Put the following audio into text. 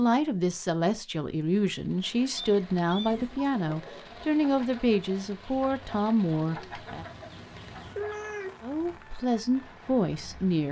In light of this celestial illusion, she stood now by the piano, turning over the pages of poor Tom Moore. Oh, pleasant voice near